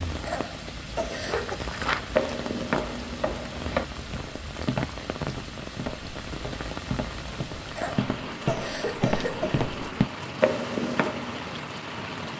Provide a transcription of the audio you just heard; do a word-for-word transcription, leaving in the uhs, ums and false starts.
(no speech)